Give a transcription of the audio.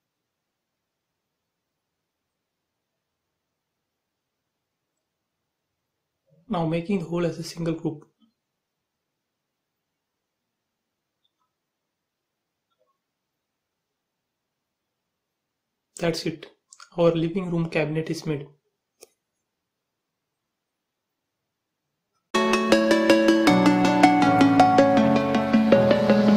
Now making the whole as a single group. That's it. Our living room cabinet is made.